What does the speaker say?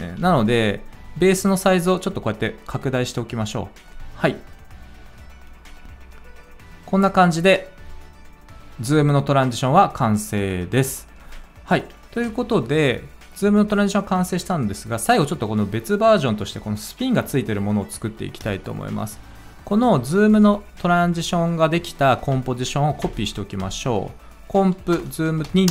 なので、ベースのサイズをちょっとこうやって拡大しておきましょう。はい。こんな感じで、ズームのトランジションは完成です。はい。ということで、ズームのトランジションは完成したんですが、最後ちょっとこの別バージョンとしてこのスピンがついているものを作っていきたいと思います。このズームのトランジションができたコンポジションをコピーしておきましょう。コンプ、ズームに